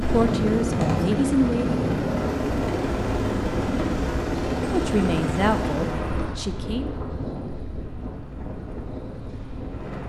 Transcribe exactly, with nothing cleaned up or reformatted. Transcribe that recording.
Courtiers and ladies-in-waiting. Which remains doubtful. She came